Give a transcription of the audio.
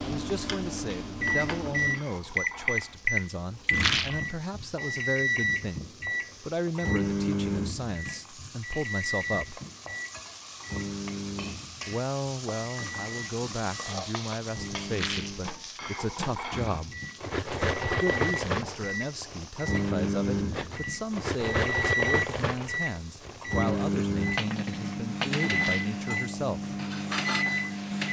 I was just going to say that the devil only knows what choice depends on, and that perhaps that was a very good thing, but I remembered the teaching of science, and pulled myself up. Well, I will go back and do my best to face it, but it's a tough job. With good reason Mr. Anevsky testifies of it, but some say that it is the work of man's hands, while others maintain that it has been created by nature herself.